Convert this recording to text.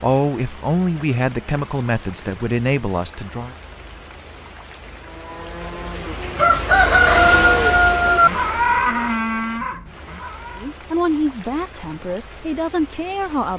Oh, if only we had the chemical methods that would enable us to drive. And when he's bad-tempered, he doesn't care how